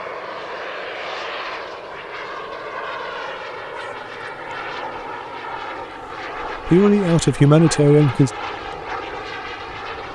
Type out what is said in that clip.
Are you running out of humanitarian